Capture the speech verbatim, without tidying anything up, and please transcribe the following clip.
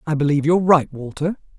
I believe you're right, Walter.